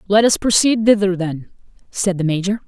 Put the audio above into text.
"Let us proceed thither then," said the Major.